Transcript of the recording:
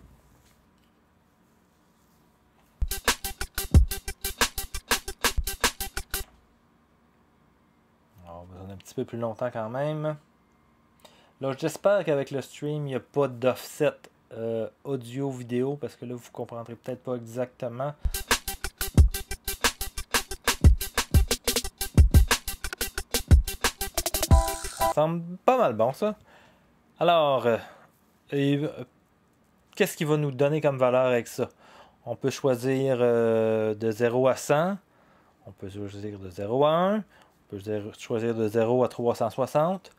On va besoin d'un petit peu plus longtemps quand même. Là, j'espère qu'avec le stream, il n'y a pas d'offset audio-vidéo, parce que là, vous ne comprendrez peut-être pas exactement. Ça semble pas mal bon, ça. Alors, qu'est-ce qu'il va nous donner comme valeur avec ça? On peut choisir de 0 à 100. On peut choisir de 0 à 1. On peut choisir de 0 à 360.